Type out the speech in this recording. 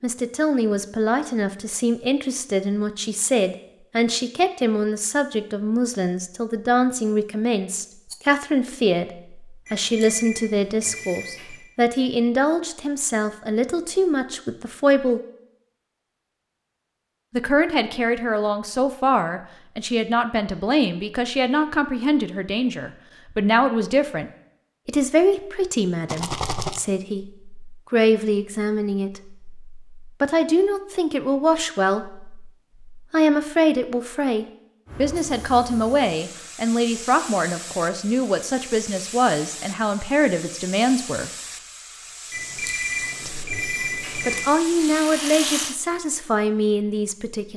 Mr. Tilney was polite enough to seem interested in what she said, and she kept him on the subject of muslins till the dancing recommenced. Catherine feared, as she listened to their discourse, that he indulged himself a little too much with the foible. The current had carried her along so far, and she had not been to blame because she had not comprehended her danger. But now it was different. "It is very pretty, madam," said he, gravely examining it. "But I do not think it will wash well. I am afraid it will fray." Business had called him away, and Lady Throckmorton, of course, knew what such business was and how imperative its demands were. "But are you now at leisure to satisfy me in these particulars?"